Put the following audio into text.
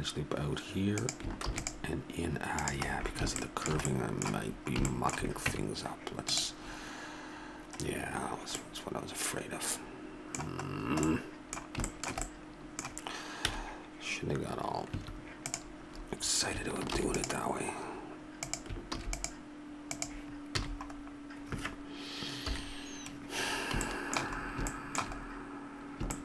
Loop out here and in. Yeah, because of the curving, I might be mucking things up. Yeah, that's what I was afraid of. Shouldn't have got all excited about doing it that way.